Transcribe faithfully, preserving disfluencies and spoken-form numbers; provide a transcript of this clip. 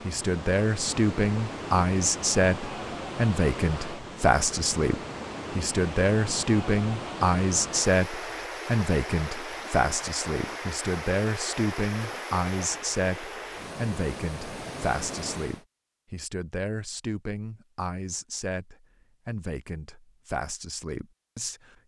He stood there, stooping, eyes set and vacant, fast asleep. He stood there, stooping, eyes set and vacant, fast asleep. He stood there, stooping, eyes set and vacant, fast asleep. He stood there, stooping, eyes set and vacant, fast asleep.